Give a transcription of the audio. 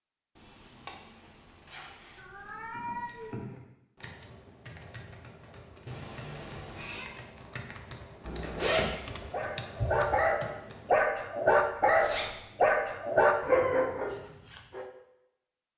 (no speech)